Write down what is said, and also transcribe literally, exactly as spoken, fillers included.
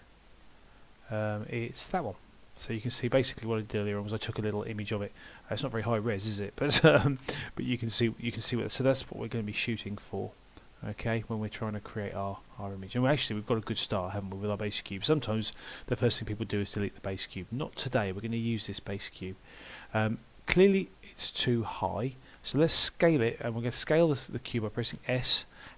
um, it's that one. So you can see basically what I did earlier was I took a little image of it. Uh, it's not very high res, is it? But um, but you can see you can see what. So that's what we're going to be shooting for. Okay, when we're trying to create our, our image. And we actually, we've got a good start, haven't we, with our base cube. Sometimes the first thing people do is delete the base cube. Not today, we're going to use this base cube. Um, clearly, it's too high. So let's scale it, and we're going to scale this, the cube by pressing S